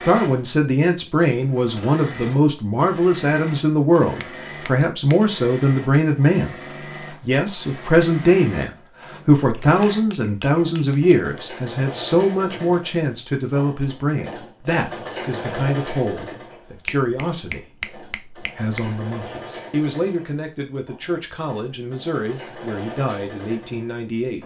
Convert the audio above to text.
Darwin said the ant's brain was one of the most marvelous atoms in the world, perhaps more so than the brain of man. Yes, of present-day man, who for thousands and thousands of years has had so much more chance to develop his brain. That is the kind of hold that curiosity has on the monkeys. He was later connected with a church college in Missouri, where he died in 1898.